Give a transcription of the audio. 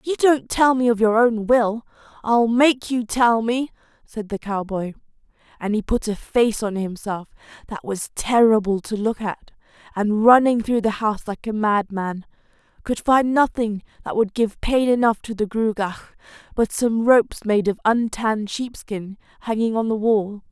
You don't tell me of your own will. I'll make you tell me," said the cowboy. And he put a face on himself that was terrible to look at, and running through the house like a madman, could find nothing that would give pain enough to the Gruagach but some ropes made of untanned sheepskin hanging on the wall.